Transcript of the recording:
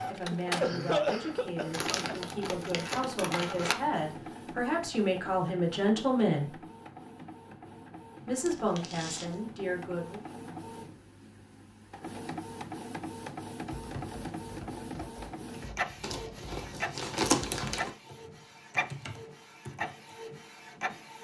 If a man is well-educated and can keep a good house over his head, perhaps you may call him a gentleman. Mrs. Boncassen, dear good.